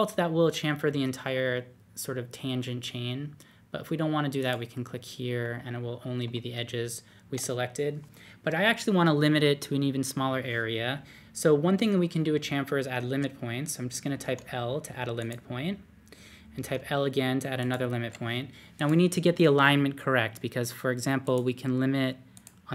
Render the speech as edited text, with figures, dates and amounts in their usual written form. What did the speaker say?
That will chamfer the entire sort of tangent chain. But if we don't want to do that, we can click here and it will only be the edges we selected. But I actually want to limit it to an even smaller area. So one thing that we can do with chamfer is add limit points. So I'm just going to type L to add a limit point, and type L again to add another limit point. Now we need to get the alignment correct because, for example, we can limit